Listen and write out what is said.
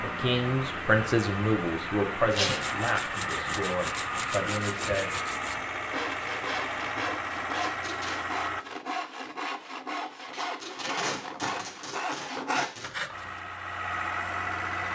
The kings, princes, and nobles who were present laughed at this story, suddenly said,